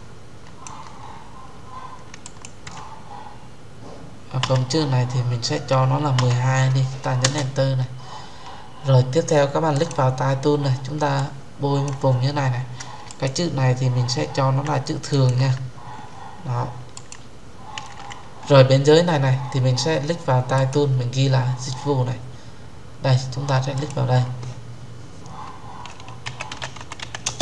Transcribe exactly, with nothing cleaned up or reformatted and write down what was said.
Phông chữ này thì mình sẽ cho nó là mười hai đi, ta nhấn enter này. Rồi tiếp theo các bạn click vào Type Tool này, chúng ta bôi một vùng như thế này này. Cái chữ này thì mình sẽ cho nó là chữ thường nha. Đó. Rồi bên dưới này này thì mình sẽ click vào Type Tool, mình ghi là dịch vụ này. Đây, chúng ta sẽ click vào đây.